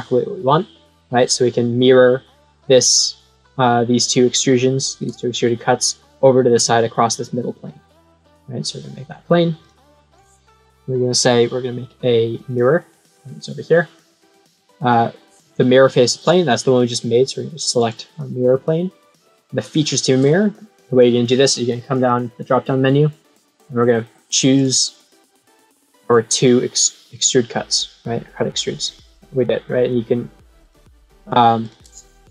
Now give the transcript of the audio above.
exactly what we want, right? So we can mirror this, these two extrusions, these two extruded cuts over to the side across this middle plane, right? So we're gonna make that plane. We're gonna say we're gonna make a mirror. It's over here. The mirror face plane, that's the one we just made. So we're gonna select our mirror plane. The features to mirror, the way you're gonna do this is you're gonna come down the drop-down menu, and we're gonna choose our two extrude cuts, right? Cut extrudes. We did, right? And you can